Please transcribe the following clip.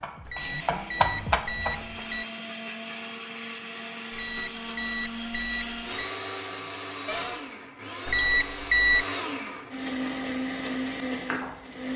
(no speech)